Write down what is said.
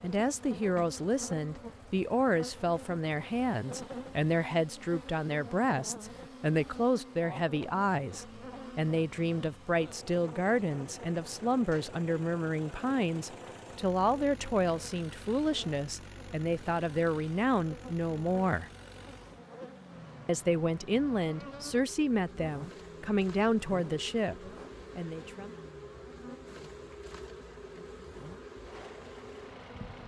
And as the heroes listened, the oars fell from their hands, and their heads drooped on their breasts, and they closed their heavy eyes. And they dreamed of bright still gardens, and of slumbers under murmuring pines, till all their toil seemed foolishness, and they thought of their renown no more. As they went inland, Circe met them, coming down toward the ship, and they trembled.